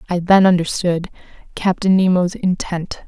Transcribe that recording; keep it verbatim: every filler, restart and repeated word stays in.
I then understood Captain Nemo's intent.